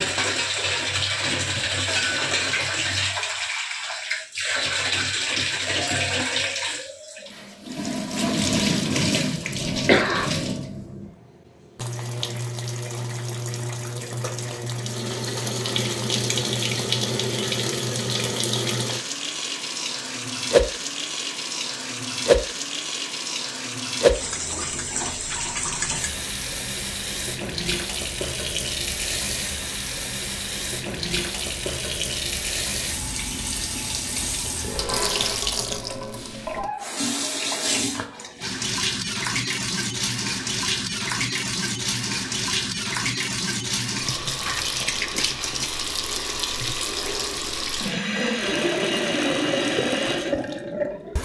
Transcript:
(no speech)